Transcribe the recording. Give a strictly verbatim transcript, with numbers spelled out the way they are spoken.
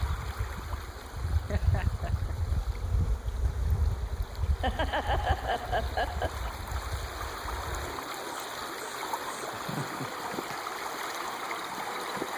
(no speech)